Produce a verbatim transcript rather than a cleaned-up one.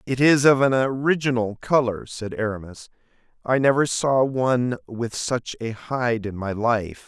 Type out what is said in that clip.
"It is of an original color," said Aramis. "I never saw one with such a hide in my life."